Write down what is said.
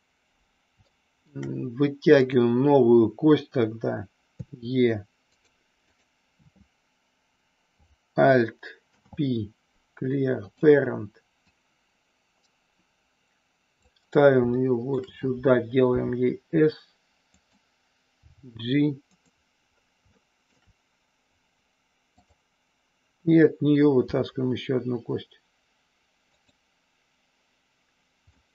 Вытягиваем новую кость тогда. Е. Alt P. Clear Parent. Ставим ее вот сюда. Делаем ей S. G. И от нее вытаскиваем еще одну кость.